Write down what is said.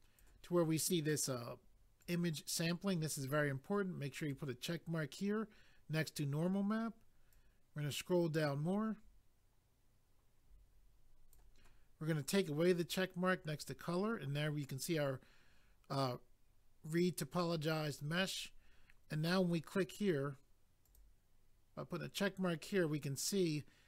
to where we see this image sampling. This is very important. Make sure you put a check mark here next to normal map. We're going to scroll down more. We're going to take away the check mark next to color, and there we can see our retopologized mesh. And now when we click here, by putting a check mark here, we can see